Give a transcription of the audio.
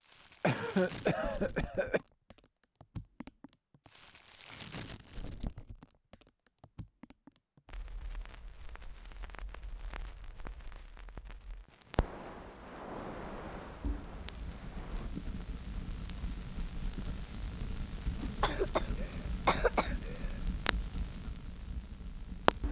(no speech)